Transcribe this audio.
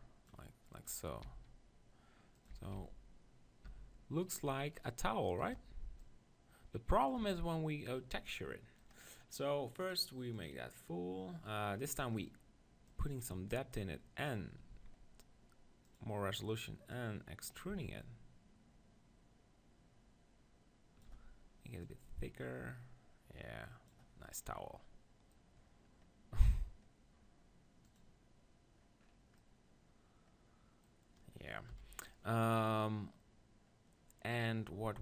like so. So looks like a towel, right? The problem is when we texture it. So first we make that full. This time we putting some depth in it and more resolution and extruding it. Make it a bit thicker. Yeah, nice towel. Yeah. And what